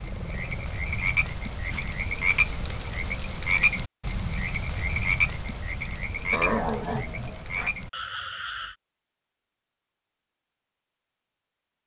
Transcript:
(no speech)